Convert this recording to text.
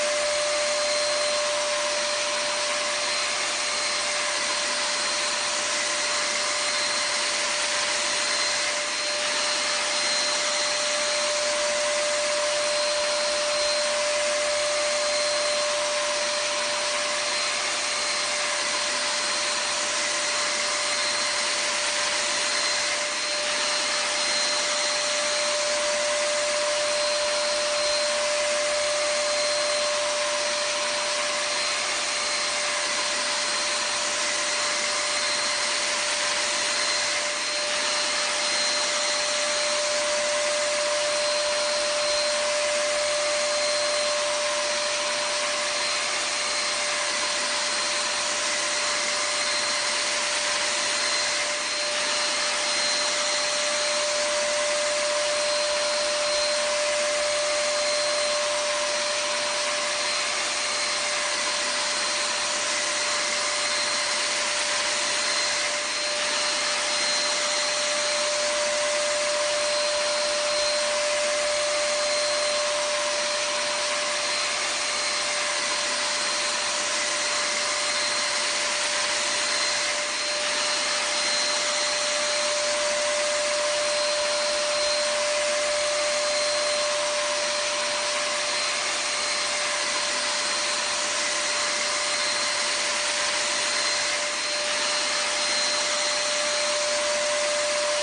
(no speech)